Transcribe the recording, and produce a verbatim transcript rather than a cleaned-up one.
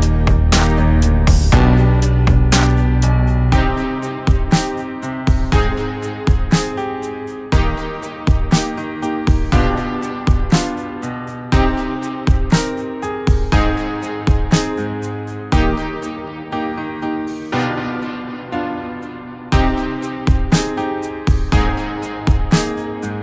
(no speech)